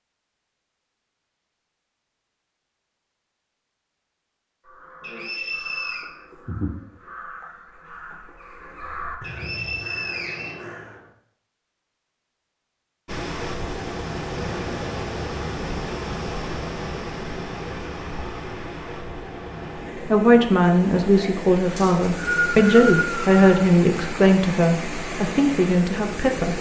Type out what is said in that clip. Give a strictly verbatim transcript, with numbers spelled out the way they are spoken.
A white man, as Lucy called her father. "By Jove," I heard him exclaim to her, "I think we're going to have Pepper."